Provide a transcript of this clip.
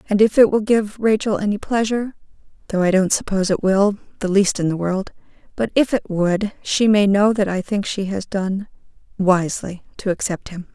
And if it will give Rachel any pleasure, though I don't suppose it will, the least in the world, but if it would, she may know that I think she has done wisely to accept him.